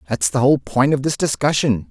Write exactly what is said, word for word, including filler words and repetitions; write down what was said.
That's the whole point of this discussion.